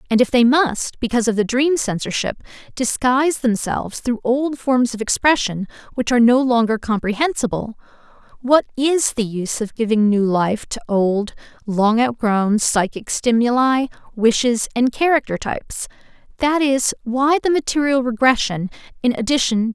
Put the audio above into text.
And if they must, because of the dream censorship, disguise themselves through old forms of expression which are no longer comprehensible, what is the use of giving new life to old, long-outgrown psychic stimuli, wishes, and character types? That is, why the material regression, in addition